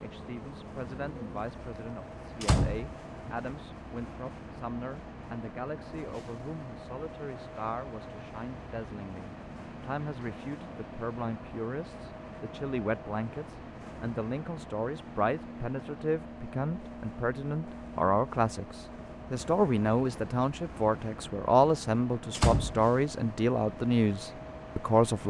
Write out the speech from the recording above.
H. Stevens, President and Vice President of the CSA, Adams, Winthrop, Sumner, and the galaxy over whom his solitary star was to shine dazzlingly. Time has refuted the purblind purists, the chilly wet blankets, and the Lincoln stories, bright, penetrative, piquant, and pertinent, are our classics. The story we know is the township vortex where all assemble to swap stories and deal out the news. The course of